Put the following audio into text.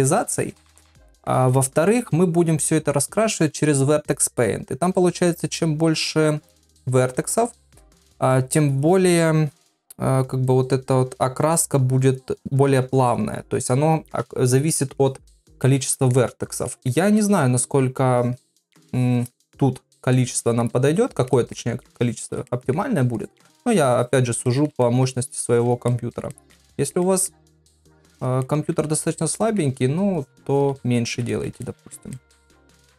реализацией. Во-вторых, мы будем все это раскрашивать через Vertex Paint. И там получается, чем больше вертексов, тем более как бы вот эта вот окраска будет более плавная. То есть оно зависит от количества вертексов. Я не знаю, насколько тут количество нам подойдет, какое, точнее, количество оптимальное будет. Но я опять же сужу по мощности своего компьютера. Если у вас компьютер достаточно слабенький, ну, то меньше делайте, допустим.